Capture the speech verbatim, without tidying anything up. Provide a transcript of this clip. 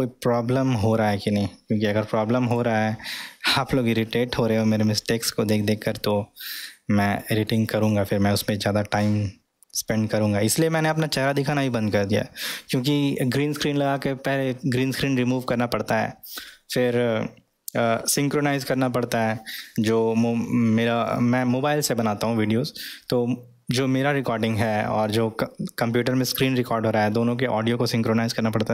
कोई प्रॉब्लम हो रहा है कि नहीं, क्योंकि अगर प्रॉब्लम हो रहा है, आप लोग इरिटेट हो रहे हो मेरे मिस्टेक्स को देख देख कर, तो मैं एडिटिंग करूँगा, फिर मैं उस पर ज़्यादा टाइम स्पेंड करूँगा। इसलिए मैंने अपना चेहरा दिखाना ही बंद कर दिया, क्योंकि ग्रीन स्क्रीन लगा के पहले ग्रीन स्क्रीन रिमूव करना पड़ता है, फिर सिंक्रोनाइज़ करना पड़ता है। जो मेरा मैं मोबाइल से बनाता हूँ वीडियोस, तो जो मेरा रिकॉर्डिंग है और जो कंप्यूटर में स्क्रीन रिकॉर्ड हो रहा है, दोनों के ऑडियो को सिंक्रोनाइज़ करना पड़ता है।